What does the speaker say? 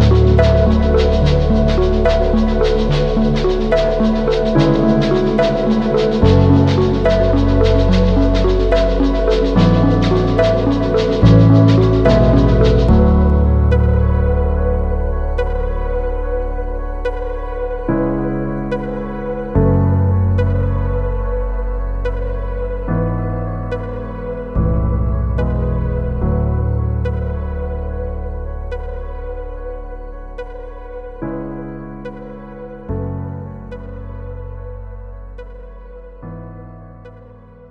(no speech)